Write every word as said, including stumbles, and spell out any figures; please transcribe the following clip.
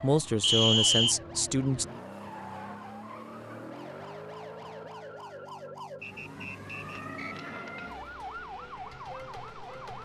Most are still in a sense students.